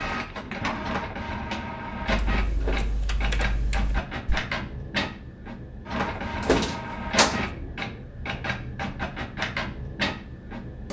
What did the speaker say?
(no speech)